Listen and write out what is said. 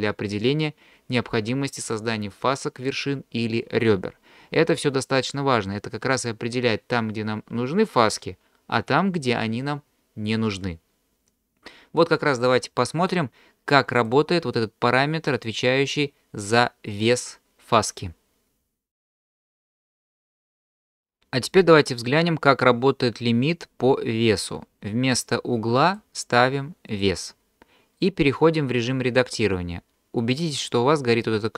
для определения необходимости создания фасок, вершин или ребер. Это все достаточно важно. Это как раз и определяет там, где нам нужны фаски, а там, где они нам не нужны. Вот как раз давайте посмотрим, как работает вот этот параметр, отвечающий за вес фаски. А теперь давайте взглянем, как работает лимит по весу. Вместо угла ставим вес. И переходим в режим редактирования. Убедитесь, что у вас горит вот эта